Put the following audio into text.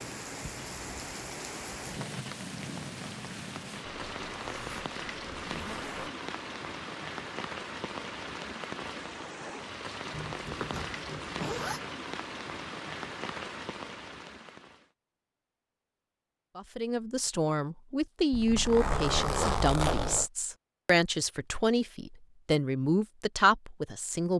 Buffeting of the storm with the usual patience of dumb beasts. Branches for 20 feet, then remove the top with a single